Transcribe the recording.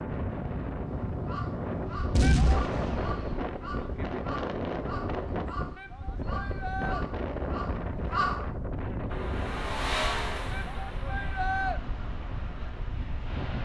(no speech)